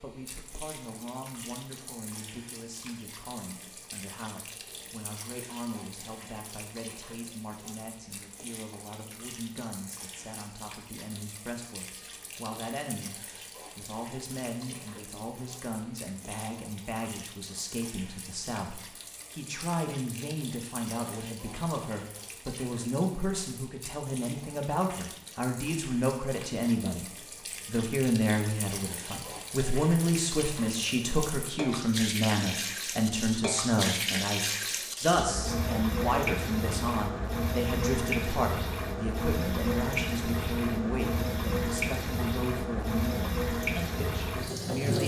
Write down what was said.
But we took part in the long, wonderful, and ridiculous siege of Corinth under Hal, when our great army was held back by red-taped martinets and the fear of a lot of wooden guns that sat on top of the enemy's breastworks, while that enemy, with all his men and with all his guns and baggage, was escaping to the south. He tried in vain to find out what had become of her, but there was no person who could tell him anything about her. Our deeds were no credit to anybody, though here and there we had a little fun. With womanly swiftness, she took her cue from his manner and turned to snow and ice. Thus, and wider from this on, they had drifted apart. The equipment and rations were carried in weight and respectively load for evermore. And fish, merely